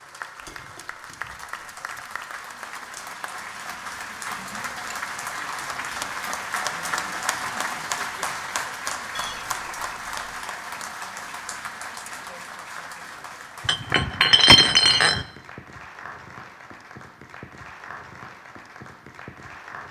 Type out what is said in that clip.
(no speech)